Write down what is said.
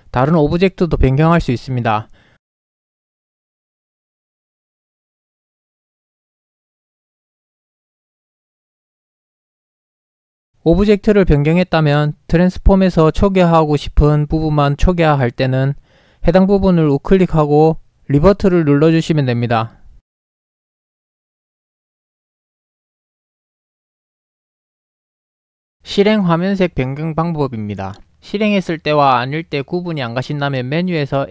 다른 오브젝트도 변경할 수 있습니다. 오브젝트를 변경했다면 트랜스폼에서 초기화하고 싶은 부분만 초기화할 때는 해당 부분을 우클릭하고 리버트를 눌러주시면 됩니다. 실행 화면색 변경 방법입니다. 실행했을 때와 아닐 때 구분이 안 가신다면 메뉴에서